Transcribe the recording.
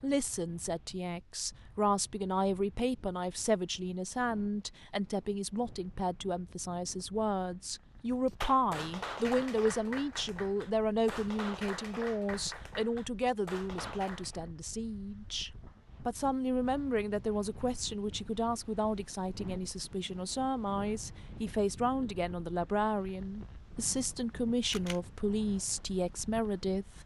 "Listen," said T. X., grasping an ivory paper knife savagely in his hand and tapping his blotting pad to emphasize his words. "You're a pie. The window is unreachable, there are no communicating doors, and altogether the room is planned to stand a siege." But suddenly remembering that there was a question which he could ask without exciting any suspicion or surmise, he faced round again on the librarian. "Assistant Commissioner of Police, T. X. Meredith,